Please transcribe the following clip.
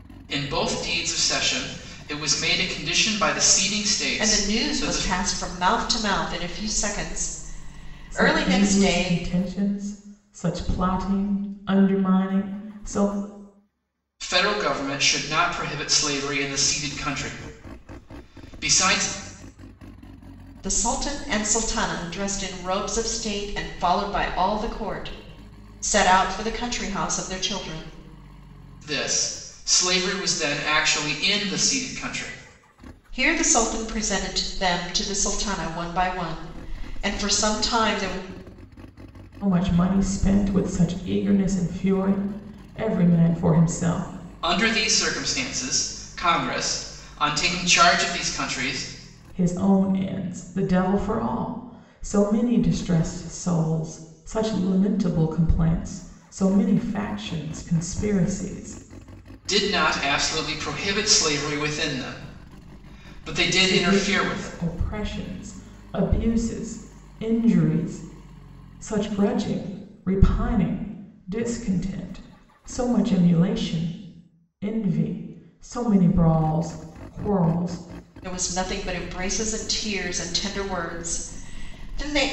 In both deeds of cession, it was made a condition by the ceding states. And the news was passed from mouth to mouth in a few seconds. Early next day, intentions, such plotting, undermining, so federal government should not prohibit slavery in the ceded country. Besides, the Sultan and Sultana, dressed in robes of state and followed by all the court, set out for the country house of their children. Slavery was then actually in the ceded country. Here the Sultan presented them to the Sultana one by one, and for some time there was so much money spent with such eagerness and fury, every man for himself. Under these circumstances, Congress, on taking charge of these countries, his own ends, the devil for all, so many distressed souls, such lamentable complaints, so many factions, conspiracies, did not absolutely prohibit slavery within them, but they did interfere with it. Oppressions, abuses, injuries, such grudging, repining, discontent, so much emulation, envy, so many brawls, quarrels. There was nothing but embraces and tears and tender words. Then they